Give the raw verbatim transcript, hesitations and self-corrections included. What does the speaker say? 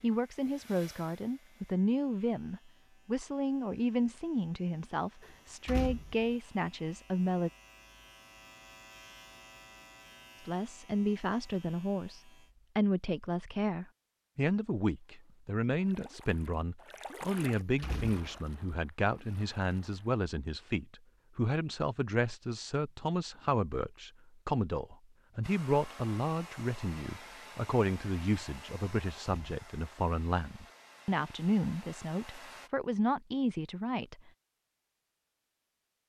He works in his rose garden with a new vim, whistling or even singing to himself stray gay snatches of melody. Less and be faster than a horse, and would take less care. The end of a week, there remained at Spinbronn only a big Englishman who had gout in his hands as well as in his feet, who had himself addressed as Sir Thomas Hawerburch, Commodore, and he brought a large retinue, according to the usage of a British subject in a foreign land. An afternoon, this note, for it was not easy to write.